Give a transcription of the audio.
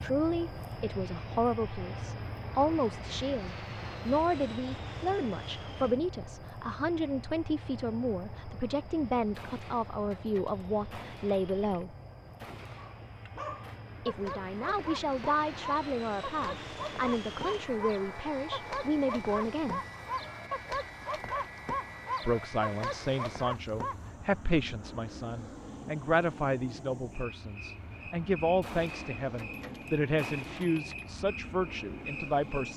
Truly, it was a horrible place, almost Sheol. Nor did we learn much, for beneath us, 120 feet or more, the projecting bend cut off our view of what lay below. If we die now, we shall die travelling our path, and in the country where we perish, we may be born again. Broke silence, saying to Sancho, "Have patience, my son, and gratify these noble persons, and give all thanks to heaven that it has infused such virtue into thy person